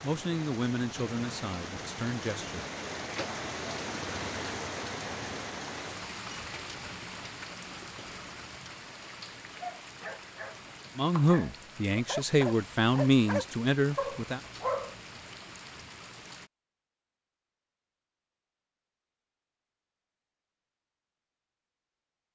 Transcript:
motioning the women and children aside with a stern gesture. Among whom the anxious Hayward found means to enter without